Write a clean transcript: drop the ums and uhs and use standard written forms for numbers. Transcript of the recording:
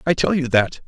I tell you that